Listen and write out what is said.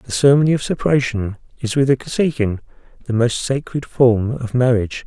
The ceremony of separation is with the Kosekin the most sacred form of marriage,